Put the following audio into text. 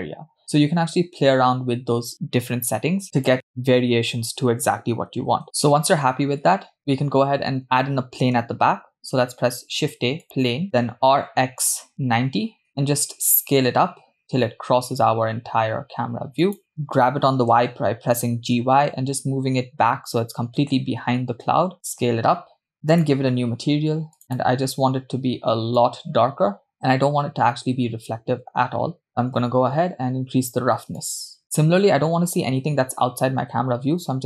area. So you can actually play around with those different settings to get variations to exactly what you want. So once you're happy with that, we can go ahead and add in a plane at the back. So let's press Shift-A, plane, then RX90, and just scale it up till it crosses our entire camera view. Grab it on the Y by pressing GY and just moving it back so it's completely behind the cloud. Scale it up, then give it a new material. And I just want it to be a lot darker, and I don't want it to actually be reflective at all. I'm going to go ahead and increase the roughness. Similarly, I don't want to see anything that's outside my camera view, so I'm